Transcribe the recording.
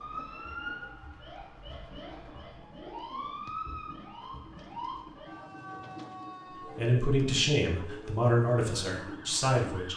And in putting to shame the modern artificer, side of which